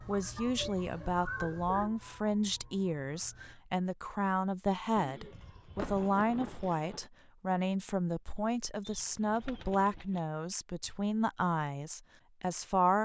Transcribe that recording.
was usually about the long fringed ears and the crown of the head, with a line of white running from the point of the snub black nose between the eyes as far